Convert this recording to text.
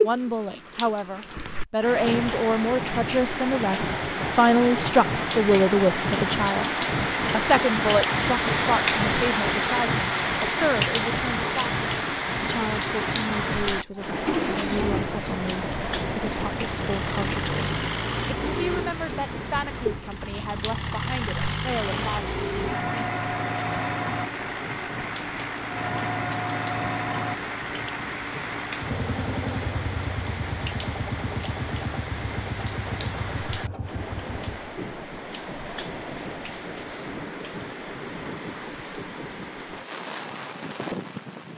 One bullet, however, better aimed or more treacherous than the rest, finally struck the will-o'-the-wisp of a child. A second bullet struck a spark on the pavement beside him. A third overturned a faucet. A child 14 years of age was arrested in a New Rifles raid, with his pockets full of cartridges. It will be remembered that Banaglou's company had left behind it a trail of bodies.